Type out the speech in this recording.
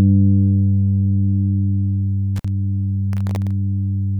(no speech)